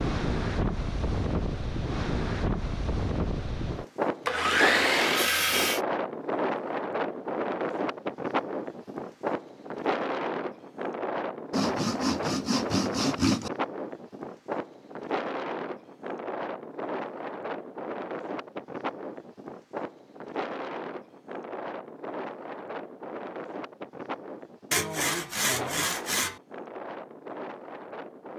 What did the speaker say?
(no speech)